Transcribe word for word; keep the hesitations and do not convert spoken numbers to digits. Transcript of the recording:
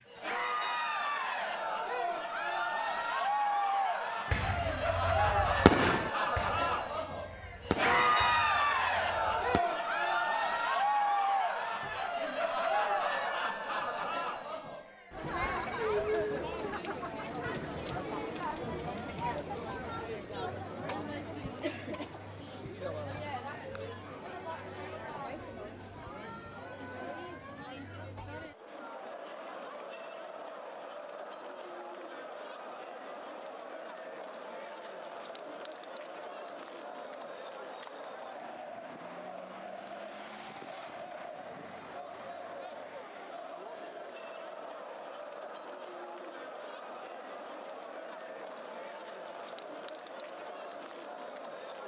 (no speech)